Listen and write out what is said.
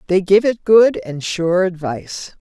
They give it good and sure advice.